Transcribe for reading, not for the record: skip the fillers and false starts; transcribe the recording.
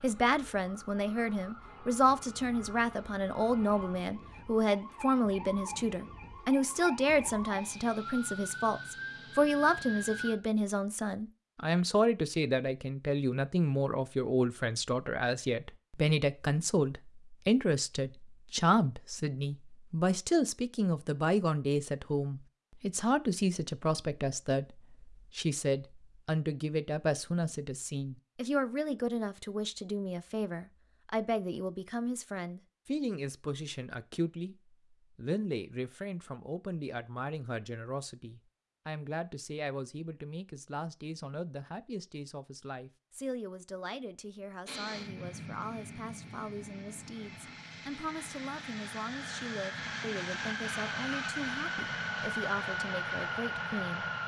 His bad friends, when they heard him, resolved to turn his wrath upon an old nobleman who had formerly been his tutor, and who still dared sometimes to tell the prince of his faults, for he loved him as if he had been his own son. "I am sorry to say that I can tell you nothing more of your old friend's daughter as yet." Bennydeck consoled, interested, charmed Sydney by still speaking of the bygone days at home. "It's hard to see such a prospect as that," she said, "and to give it up as soon as it is seen." "If you are really good enough to wish to do me a favor, I beg that you will become his friend." Feeling his position acutely, Linley refrained from openly admiring her generosity. "I am glad to say I was able to make his last days on earth the happiest days of his life." Celia was delighted to hear how sorry he was for all his past follies and misdeeds, and promised to love him as long as she lived. Leah would think herself only too happy if he offered to make her a great queen.